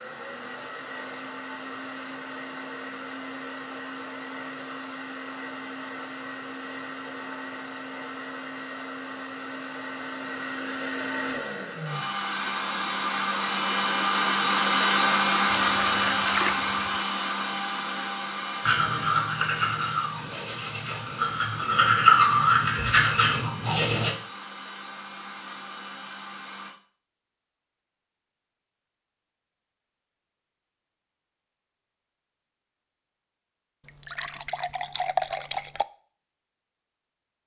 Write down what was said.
(no speech)